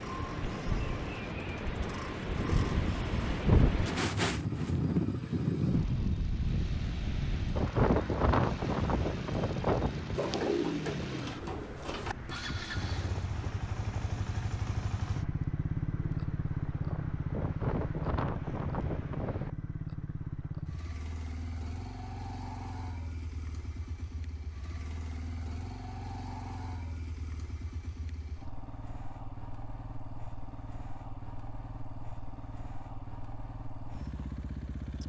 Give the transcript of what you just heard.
(no speech)